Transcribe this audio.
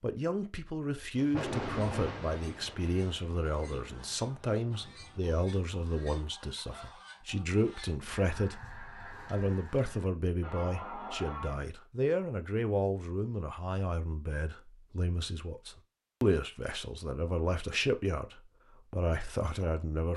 But young people refuse to profit by the experience of their elders, and sometimes the elders are the ones to suffer. She drooped and fretted, and on the birth of her baby boy, she had died. There, in a grey-walled room in a high iron bed, lay Mrs. Watson. The holiest vessels that ever left a shipyard, but I thought I had never